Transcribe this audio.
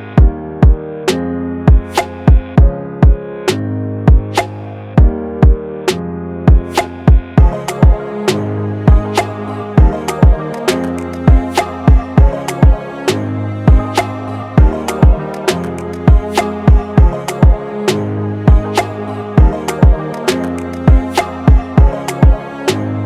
(no speech)